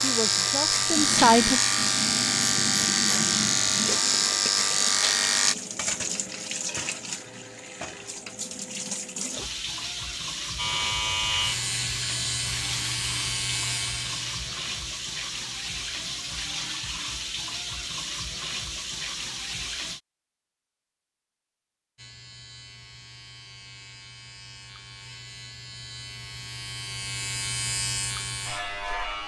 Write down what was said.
He was just inside his...